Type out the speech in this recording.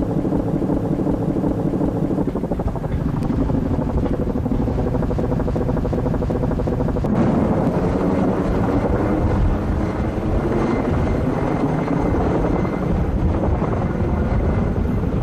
(no speech)